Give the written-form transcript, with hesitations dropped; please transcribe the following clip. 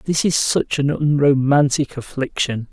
This is such an unromantic affliction.